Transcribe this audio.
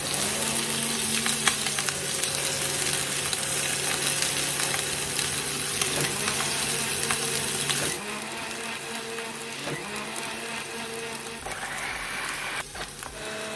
(no speech)